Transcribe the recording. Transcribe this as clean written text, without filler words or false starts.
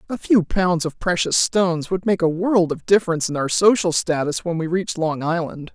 A few pounds of precious stones would make a world of difference in our social status when we reach Long Island.